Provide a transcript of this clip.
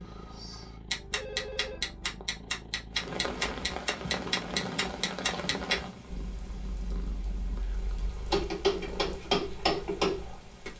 (no speech)